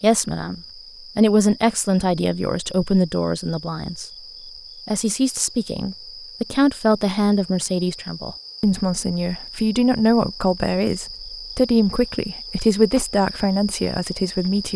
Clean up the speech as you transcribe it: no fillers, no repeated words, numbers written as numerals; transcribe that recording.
"Yes, madame, and it was an excellent idea of yours to open the doors and the blinds." As he ceased speaking, the Count felt the hand of Mercedes tremble. "Monseigneur, for you do not know what Colbert is. Study him quickly. It is with this dark financier as it is with me to